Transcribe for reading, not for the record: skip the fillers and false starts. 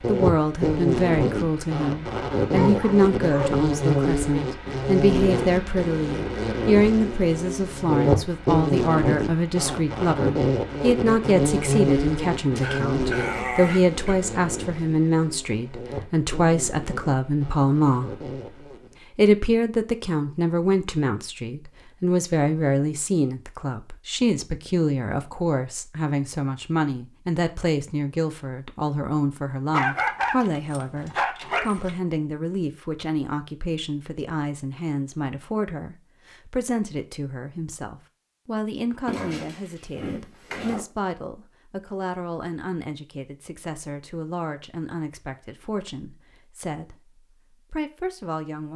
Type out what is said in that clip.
The world had been very cruel to him, and he could not go to Onslow Crescent and behave there prettily, hearing the praises of Florence with all the ardor of a discreet lover. He had not yet succeeded in catching the Count, though he had twice asked for him in Mount Street, and twice at the club in Pall Mall. It appeared that the Count never went to Mount Street, and was very rarely seen at the club. She is peculiar, of course, having so much money, and that place near Guildford, all her own for her life. Harleigh, however, comprehending the relief which any occupation for the eyes and hands might afford her, presented it to her himself. While the incognita hesitated, Miss Bydel, a collateral and uneducated successor to a large and unexpected fortune, said, "Pray, first of all, young